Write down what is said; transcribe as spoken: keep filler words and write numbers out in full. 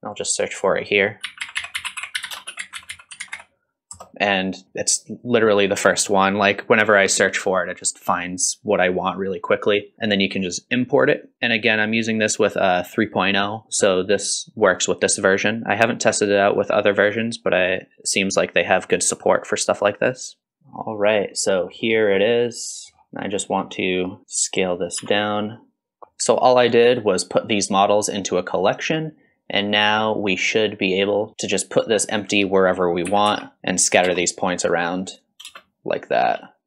I'll just search for it here. And it's literally the first one. Like whenever I search for it, it just finds what I want really quickly. And then you can just import it. And again, I'm using this with uh, three point oh. So this works with this version. I haven't tested it out with other versions, but I, it seems like they have good support for stuff like this. All right, so here it is. I just want to scale this down. So all I did was put these models into a collection. And now we should be able to just put this empty wherever we want and scatter these points around like that.